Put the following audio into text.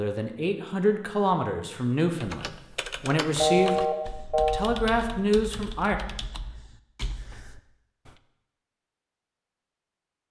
than 800 kilometers from Newfoundland when it received telegraphed news from Ireland.